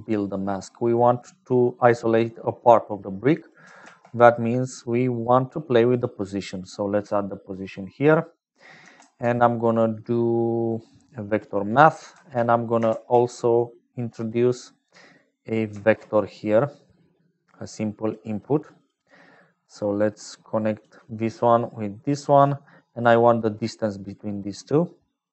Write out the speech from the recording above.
build the mask. We want to isolate a part of the brick. That means we want to play with the position. So let's add the position here. And I'm going to do a vector math. And I'm going to also introduce a vector here, a simple input. So let's connect this one with this one. And I want the distance between these two.